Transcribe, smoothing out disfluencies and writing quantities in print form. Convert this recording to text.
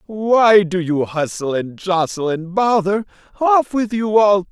Why do you hustle and jostle and bother? Off with you all